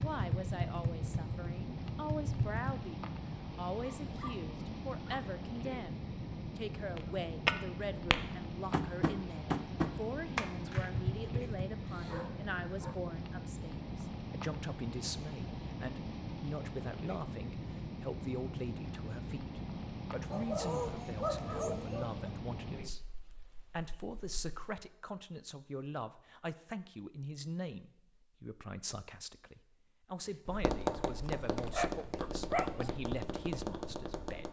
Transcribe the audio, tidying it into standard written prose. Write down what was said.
Why was I always suffering, always browbeaten, always accused, forever condemned? Take her away to the red room and lock her in there. 4 hands were immediately laid upon me, and I was borne upstairs. I jumped up in dismay, and, not without laughing, helped the old lady to her feet. But reason prevails now over love and wantonness. "And for the Socratic continence of your love, I thank you in his name," he replied sarcastically. "Alcibiades was never more spotless when he left his master's bed